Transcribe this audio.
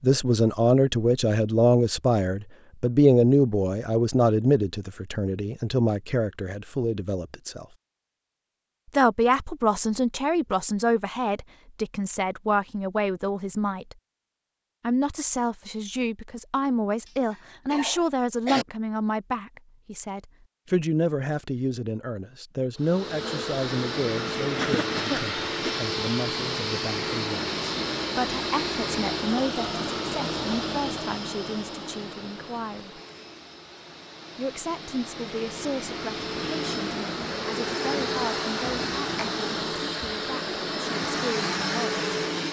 This was an honor to which I had long aspired, but being a new boy, I was not admitted to the fraternity until my character had fully developed itself. "There'll be apple blossoms and cherry blossoms overhead," Dickon said, working away with all his might. "I'm not as selfish as you because I'm always ill, and I'm sure there is a lump coming on my back," he said. "Should you never have to use it in earnest, there's no exercise in the world so good as the muscles of the back and legs." But her efforts met no better success than the first time she had instituted inquiry. "Your acceptance will be a source of gratification to me, as it is very hard and very heartbreaking to people with that," she experienced at first.